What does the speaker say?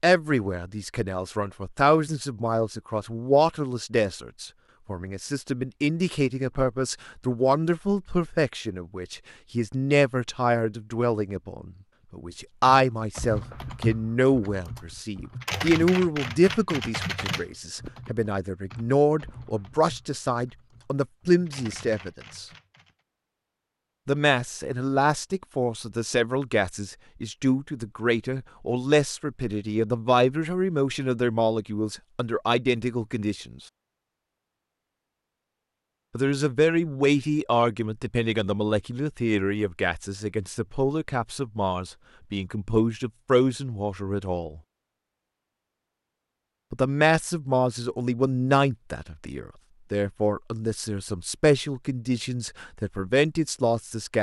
Everywhere, these canals run for thousands of miles across waterless deserts, forming a system and indicating a purpose, the wonderful perfection of which he is never tired of dwelling upon, but which I myself can nowhere perceive. The innumerable difficulties which it raises have been either ignored or brushed aside on the flimsiest evidence. The mass and elastic force of the several gases is due to the greater or less rapidity of the vibratory motion of their molecules under identical conditions. There is a very weighty argument depending on the molecular theory of gases against the polar caps of Mars being composed of frozen water at all. But the mass of Mars is only 1/9 that of the Earth. Therefore, unless there are some special conditions that prevent its loss, this gas